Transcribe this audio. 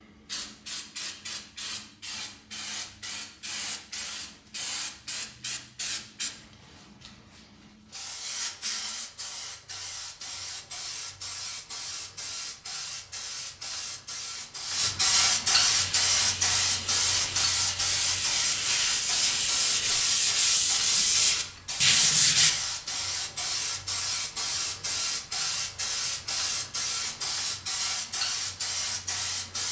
(no speech)